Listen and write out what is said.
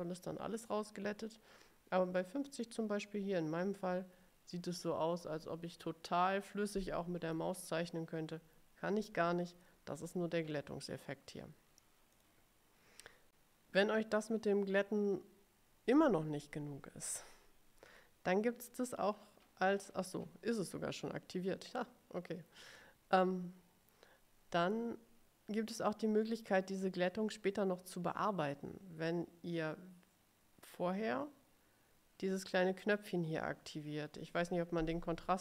man ist dann alles rausgelettet. Aber bei 50 zum Beispiel hier in meinem Fall sieht es so aus, als ob ich total flüssig auch mit der Maus zeichnen könnte. Kann ich gar nicht, das ist nur der Glättungseffekt hier. Wenn euch das mit dem Glätten immer noch nicht genug ist, dann gibt es das auch als, ach so, ist es sogar schon aktiviert, ja, okay. Dann gibt es auch die Möglichkeit, diese Glättung später noch zu bearbeiten. Wenn ihr vorher dieses kleine Knöpfchen hier aktiviert. Ich weiß nicht, ob man den Kontrast